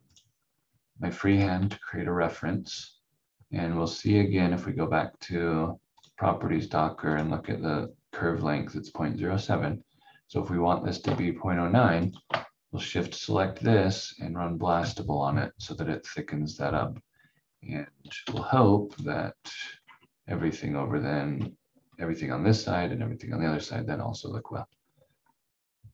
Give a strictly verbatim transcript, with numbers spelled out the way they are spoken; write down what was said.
my freehand to create a reference. And we'll see again if we go back to properties Docker and look at the curve length, it's zero point zero seven. So if we want this to be zero point zero nine, we'll shift select this and run Blastable on it so that it thickens that up. And we'll hope that everything over then, everything on this side and everything on the other side then also look well.